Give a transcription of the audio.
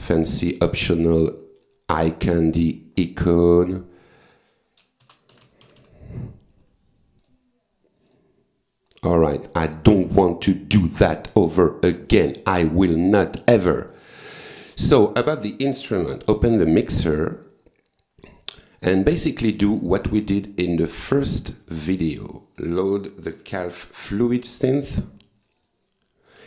fancy optional eye candy icon. All right, I don't want to do that over again. I will not ever. So about the instrument, open the mixer and basically do what we did in the first video. Load the Calf Fluid Synth.